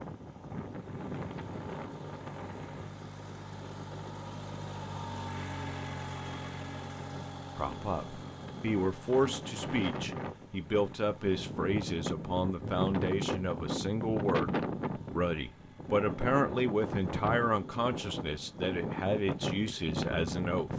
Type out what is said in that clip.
Prop up. If he were forced to speech, he built up his phrases upon the foundation of a single word, ruddy, but apparently with entire unconsciousness that it had its uses as an oath.